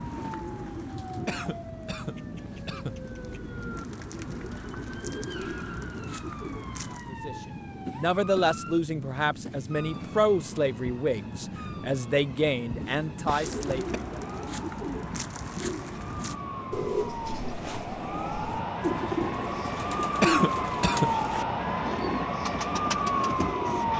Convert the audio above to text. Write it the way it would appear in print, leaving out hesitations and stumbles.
Nevertheless, losing perhaps as many pro-slavery Whigs as they gained anti-slavery.